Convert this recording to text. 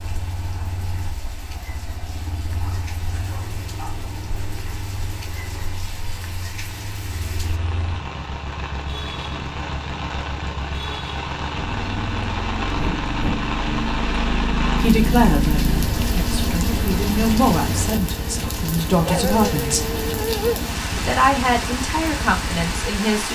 He declared that no more absences in his daughter's apartments. That I had entire confidence in his